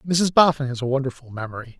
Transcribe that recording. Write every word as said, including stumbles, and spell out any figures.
Missus Boffin has a wonderful memory.